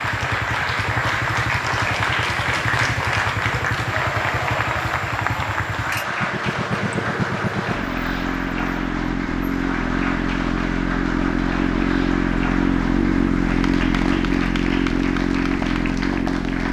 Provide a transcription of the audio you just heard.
(no speech)